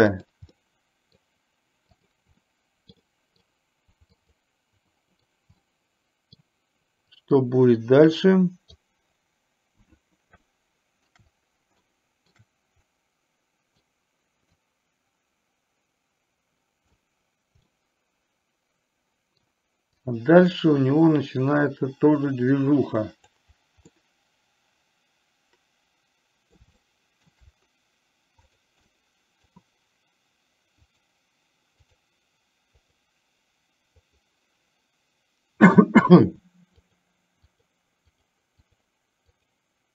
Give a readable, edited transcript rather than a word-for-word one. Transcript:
Что будет дальше? Дальше у него начинается тоже движуха.